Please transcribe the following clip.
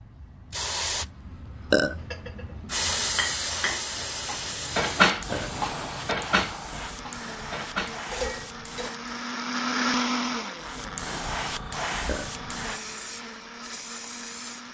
(no speech)